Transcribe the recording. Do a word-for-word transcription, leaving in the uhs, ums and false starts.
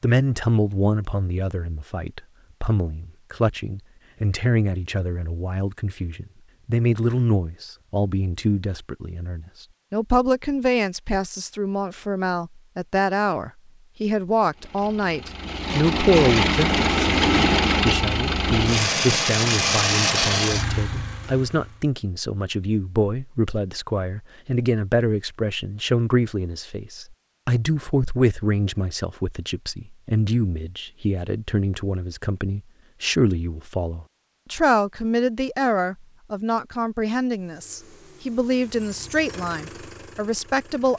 The men tumbled one upon the other in the fight, pummeling, clutching, and tearing at each other in a wild confusion. They made little noise, all being too desperately in earnest. No public conveyance passes through Montfermeil at that hour. He had walked all night. No quarrel with Jeffries, he shouted, beating his fist down with violence upon the oak table. I was not thinking so much of you, boy, replied the squire, and again a better expression shone briefly in his face. I do forthwith range myself with the gypsy. And you, Midge, he added, turning to one of his company, surely you will follow. Trell committed the error of not comprehending this. He believed in the straight line, a respectable